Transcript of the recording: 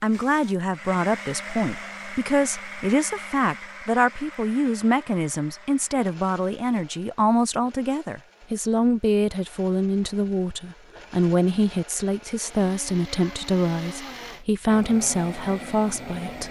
I'm glad you have brought up this point, because it is a fact that our people use mechanisms instead of bodily energy almost altogether. His long beard had fallen into the water, and when he had slaked his thirst and attempted to rise, he found himself held fast by it.